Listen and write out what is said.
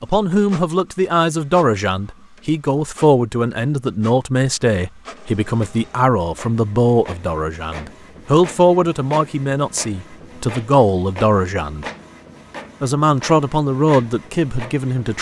Upon whom have looked the eyes of Dorajand, he goeth forward to an end that naught may stay. He becometh the arrow from the bow of Dorajand, hurled forward at a mark he may not see, to the goal of Dorajand. As a man trod upon the road that Kib had given him to